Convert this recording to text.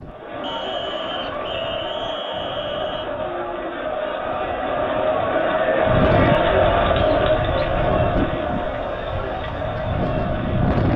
(no speech)